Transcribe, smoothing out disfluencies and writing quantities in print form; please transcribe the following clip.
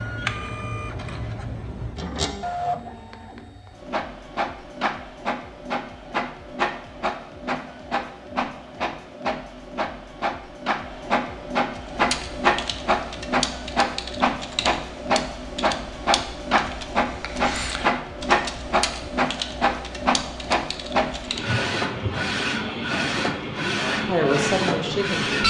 There was so much chicken.